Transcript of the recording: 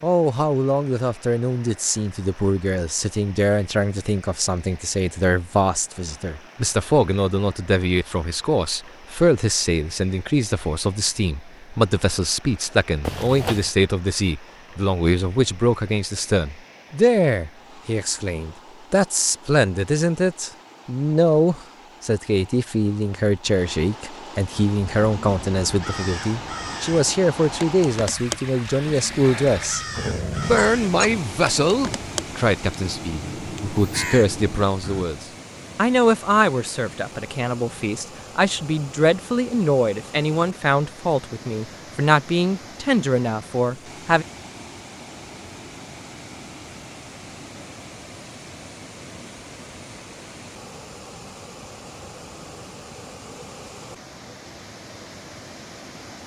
Oh, how long that afternoon did seem to the poor girl, sitting there and trying to think of something to say to their vast visitor. Mr. Fogg, in order not to deviate from his course, furled his sails and increased the force of the steam, but the vessel's speed slackened owing to the state of the sea, the long waves of which broke against the stern. "There!" he exclaimed. "That's splendid, isn't it?" "No," said Katy, feeling her chair shake, and heaving her own countenance with difficulty. "She was here for 3 days last week to make Johnny a school dress." "Burn my vessel!" cried Captain Speed, who could scarcely pronounce the words. "I know if I were served up at a cannibal feast, I should be dreadfully annoyed if anyone found fault with me for not being tender enough or having..."